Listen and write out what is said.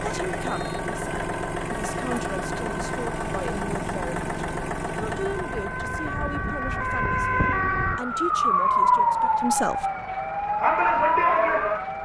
Touching the camera, he said, with his countenance still distorted by immunotherapy. You're doing good to see how we punish offenders here, and teach him what he is to expect himself.